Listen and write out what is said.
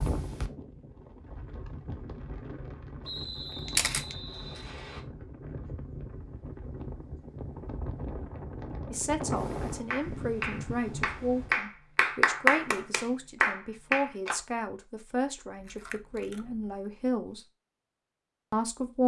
He set off at an imprudent rate of walking, which greatly exhausted him before he had scaled the first range of the green and low hills. A flask of